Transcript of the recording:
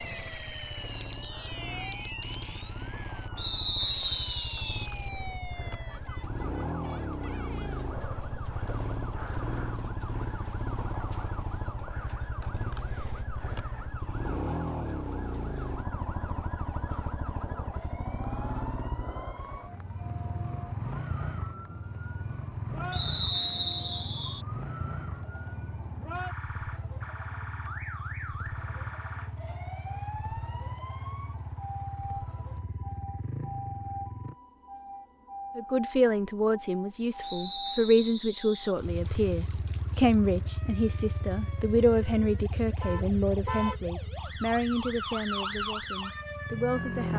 A good feeling towards him was useful, for reasons which will shortly appear. Cambridge and his sister, the widow of Henry de Kirkhaven, Lord of Hemfleet, marrying into the family of the Wottons, the wealth of the house